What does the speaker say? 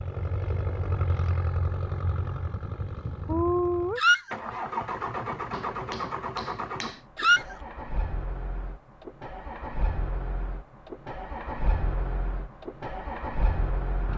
Ooh.